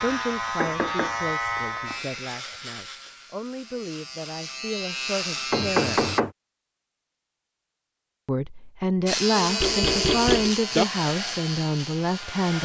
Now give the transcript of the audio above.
Don't inquire too closely, he said last night. Only believe that I feel a sort of terror. And at last, at the far end of the house and on the left hand